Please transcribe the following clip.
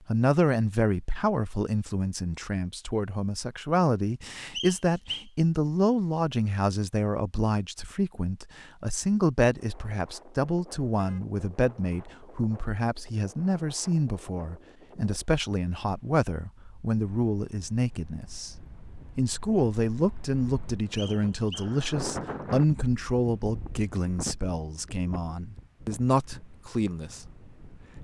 Another and very powerful influence in tramps toward homosexuality is that in the low lodging houses they are obliged to frequent, a single bed is perhaps doubled to one with a bedmate whom perhaps he has never seen before, and especially in hot weather, when the rule is nakedness. In school, they looked and looked at each other until delicious, uncontrollable giggling spells came on. It is not cleanness.